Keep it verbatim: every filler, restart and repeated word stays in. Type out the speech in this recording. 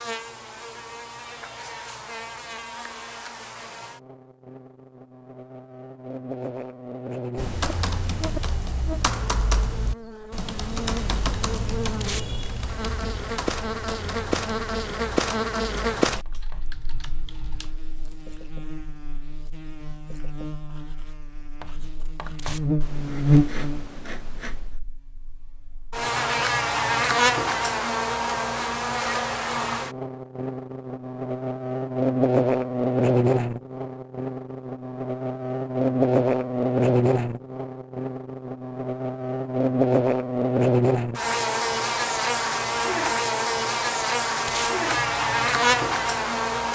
(no speech)